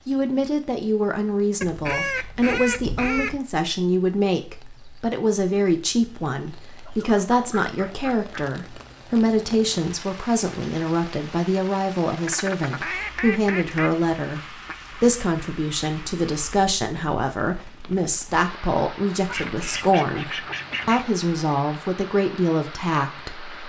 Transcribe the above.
You admitted that you were unreasonable, and it was the only concession you would make. But it was a very cheap one, because that's not your character." Her meditations were presently interrupted by the arrival of a servant, who handed her a letter. This contribution to the discussion, however, Miss Stackpole rejected with scorn. At his resolve with a great deal of tact.